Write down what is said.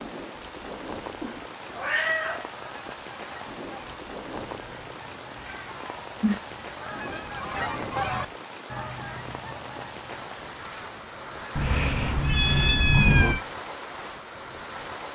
(no speech)